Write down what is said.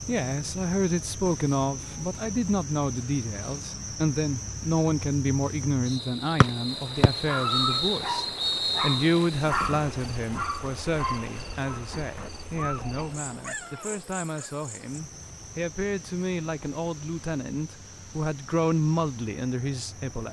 Yes, I heard it spoken of, but I did not know the details. And then, no one can be more ignorant than I am of the affairs in the Bourse. And you would have flattered him, for certainly, as you say, he has no manners. The first time I saw him, he appeared to me like an old lieutenant who had grown muddly under his epaulets.